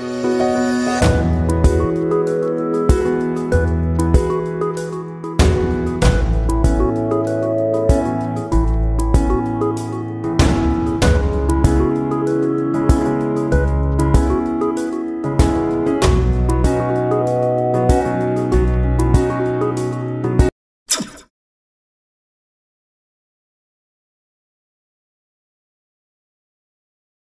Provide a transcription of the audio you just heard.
(no speech)